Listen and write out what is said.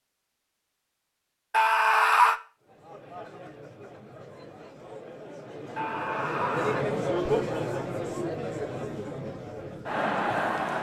(no speech)